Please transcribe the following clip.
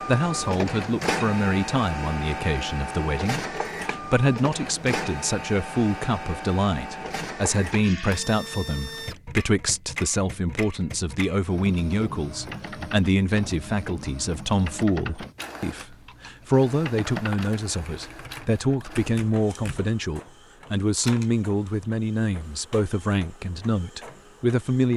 The household had looked for a merry time on the occasion of the wedding, but had not expected such a full cup of delight as had been pressed out for them betwixt the self-importance of the overweening yokels and the inventive faculties of Tom Fool. For although they took no notice of it, their talk became more confidential, and was soon mingled with many names, both of rank and note, with a familiar